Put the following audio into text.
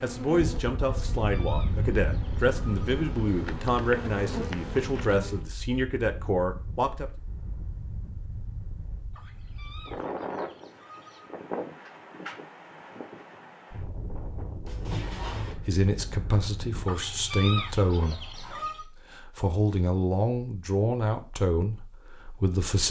As the boys jumped off the slidewalk, a cadet, dressed in the vivid blue that Tom recognized as the official dress of the Senior Cadet Corps, walked up. Is in its capacity for sustained tone, for holding a long, drawn-out tone with the facility